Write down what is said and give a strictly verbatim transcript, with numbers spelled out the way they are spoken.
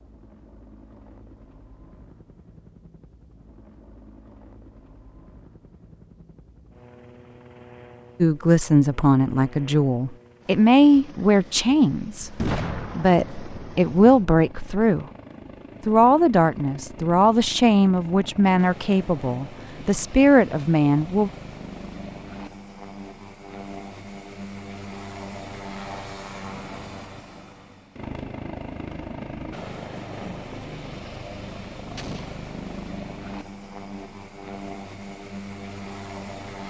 Who glistens upon it like a jewel. It may wear chains, but it will break through. Through all the darkness, through all the shame of which men are capable, the spirit of man will